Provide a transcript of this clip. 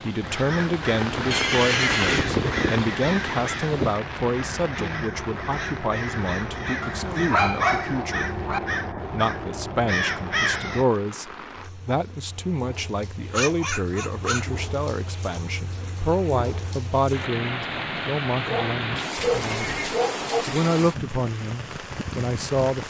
He determined again to destroy his mates, and began casting about for a subject which would occupy his mind to the exclusion of the future. Not the Spanish conquistadores. That was too much like the early period of interstellar expansion. Pearl white, her body gleamed, no mark of lens. But when I looked upon him, when I saw the